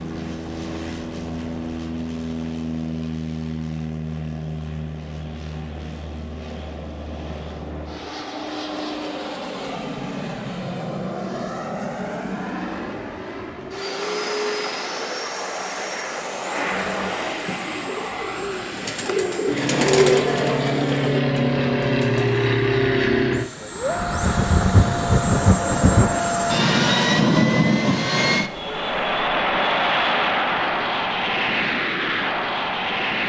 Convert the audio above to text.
(no speech)